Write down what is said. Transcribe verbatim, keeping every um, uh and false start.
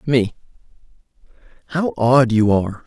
Me. How odd you are.